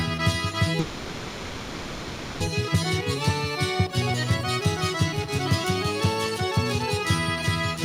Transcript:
(no speech)